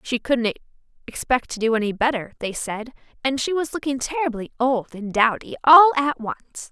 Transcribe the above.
She couldn't expect to do any better, they said, and she was looking terribly old and dowdy all at once.